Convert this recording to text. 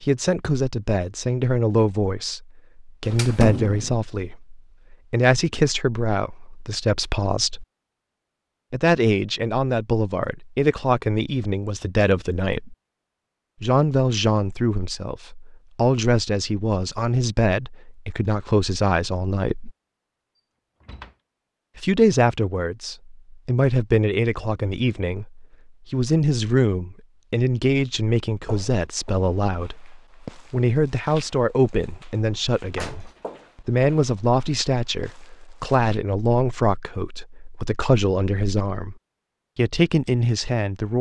He had sent Cosette to bed, saying to her in a low voice, "Get into bed very softly." And as he kissed her brow, the steps paused. At that age, and on that boulevard, 8 o'clock in the evening was the dead of the night. Jean Valjean threw himself, all dressed as he was, on his bed, and could not close his eyes all night. A few days afterwards, it might have been at 8 o'clock in the evening, he was in his room and engaged in making Cosette spell aloud, when he heard the house door open and then shut again. The man was of lofty stature, clad in a long frock coat, with a cudgel under his arm. He had taken in his hand the